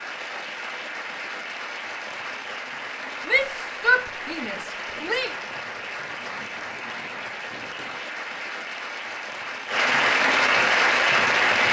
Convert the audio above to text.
Mr. Penis, please.